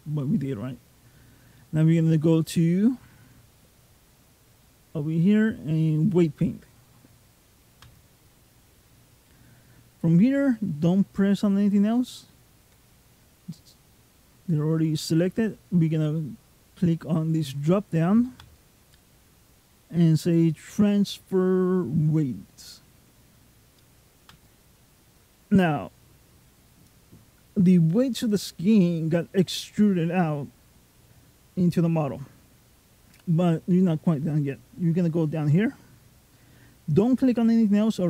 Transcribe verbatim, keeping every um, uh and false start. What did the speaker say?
what we did, right? Now we're gonna go to over here and weight paint. From here, don't press on anything else. They're already selected. We're gonna click on this drop down and say transfer weights. Now, the weights of the skin got extruded out into the model, but you're not quite done yet. You're gonna go down here. Don't click on anything else or